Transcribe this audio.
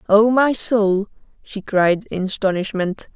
"Oh, my soul!" she cried in astonishment.